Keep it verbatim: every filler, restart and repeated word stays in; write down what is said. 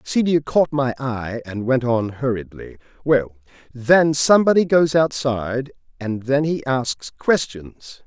Celia caught my eye and went on hurriedly. Well, then somebody goes outside, and then he asks questions.